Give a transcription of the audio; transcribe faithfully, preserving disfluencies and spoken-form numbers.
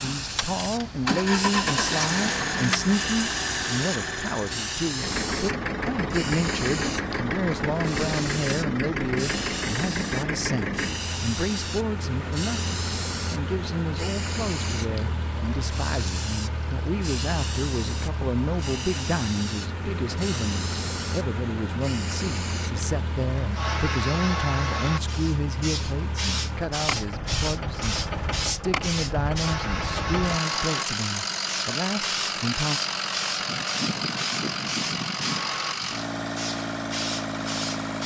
He's tall and lazy and sly and sneaky and rather cowardly, too, but kind of good natured, and wears long brown hair and no beard, and hasn't got a cent, and Brace boards him for nothing, and gives him his old clothes to wear, and despises him. What we was after was a couple of noble big diamonds, as big as hay bundles. Everybody was running to see. He set there and took his own time to unscrew his heel plates and cut out his plugs and stick in the diamonds and screw on his plates again. At last, when Tom